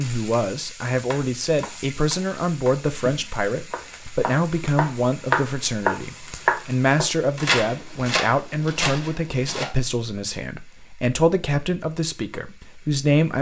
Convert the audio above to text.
who was, I have already said, a prisoner on board the French pirate, but now become one of the fraternity, and master of the Grab, went out and returned with a case of pistols in his hand, and told the captain of the Speaker, whose name I